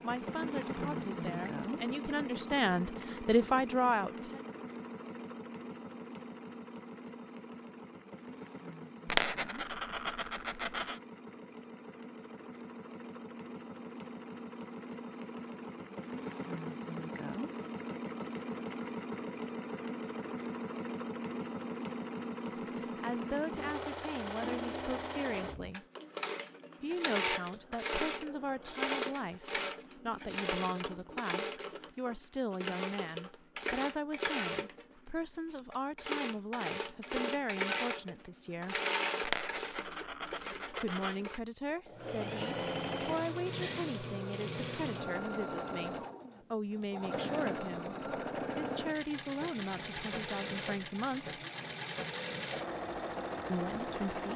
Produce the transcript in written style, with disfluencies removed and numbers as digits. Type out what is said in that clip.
My funds are deposited there, and you can understand that if I draw out 10... as though to ascertain whether he spoke seriously. Do you know, Count, that portions of our time of life, not that you belong to the class, you are still a young man, but as I was saying, persons of our time of life have been very unfortunate this year. Good morning, creditor, said he, for I wager anything it is the creditor who visits me. Oh, you may make sure of him. His charities alone amount to 20,000 francs a month. A witness from C?